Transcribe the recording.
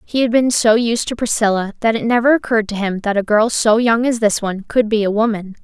He had been so used to Priscilla that it never occurred to him that a girl so young as this one could be a woman.